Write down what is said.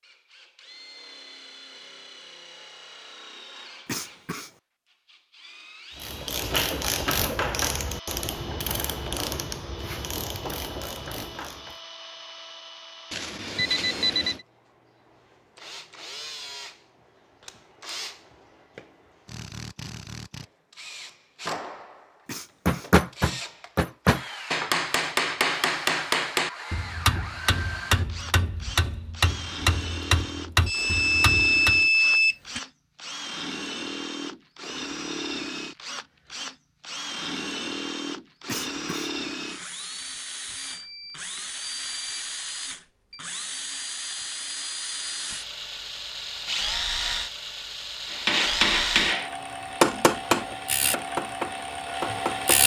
(no speech)